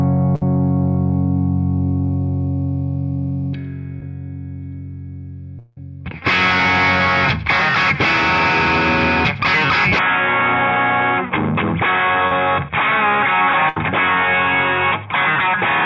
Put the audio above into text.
(no speech)